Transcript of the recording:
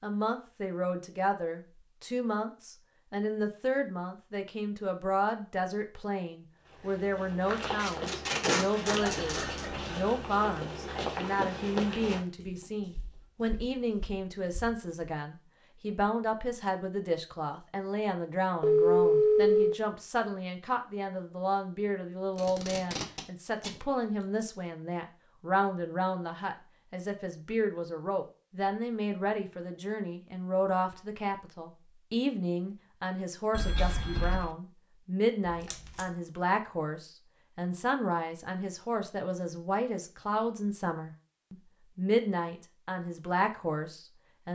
A month they rode together, 2 months, and in the 3rd month they came to a broad desert plain where there were no towns, no villages, no farms, and not a human being to be seen. When evening came to his senses again, he bound up his head with the dishcloth, and lay on the ground and groaned. Then he jumped suddenly and caught the end of the long beard of the little old man, and set to pulling him this way and that, round and round the hut, as if his beard was a rope. Then they made ready for the journey and rode off to the capital. Evening on his horse of dusky brown, midnight on his black horse, and sunrise on his horse that was as white as clouds in summer. Midnight on his black horse, and